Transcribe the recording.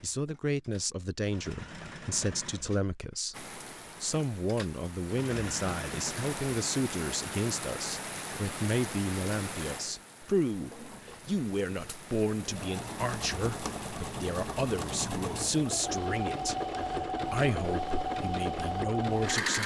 He saw the greatness of the danger and said to Telemachus, "Some one of the women inside is helping the suitors against us, or it may be Melanthius." "True. You were not born to be an archer, but there are others who will soon string it. I hope he may be no more successful."